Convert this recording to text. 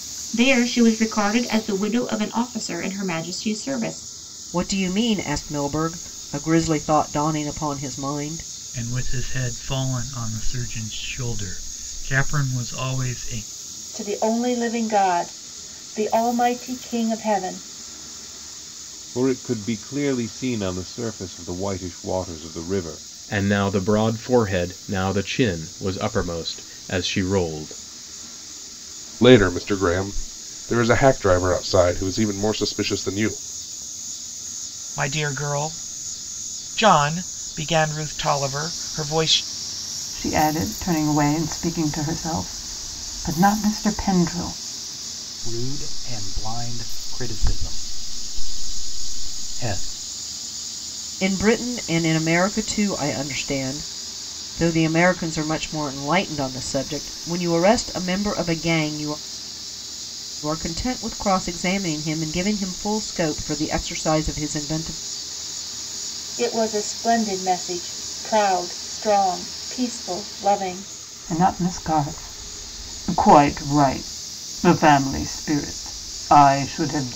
There she was regarded as the widow of an officer in Her Majesty's service. "What do you mean?" asked Milburgh, a grisly thought dawning upon his mind. And with his head fallen on the surgeon's shoulder, Catherine was always to the only living God, the Almighty King of Heaven. For it could be clearly seen on the surface of the whitish waters of the river. And now the broad forehead, now the chin, was uppermost, as she rolled. "Later, Mr. Graham. There is a hack driver outside who is even more suspicious than you." "My dear girl." "John," began Ruth Tolliver, her voice, she added, turning away and speaking to herself, "but not Mr. Pendrell." Rude and blind criticism. S. In Britain, and in America too, I understand, though the Americans are much more enlightened on the subject, when you arrest a member of a gang, you are content with cross-examining him and giving him full scope for the exercise of his inventive. It was a splendid message, proud, strong, peaceful, loving. And not Miss Garth. Quite right. The family spirit. I should have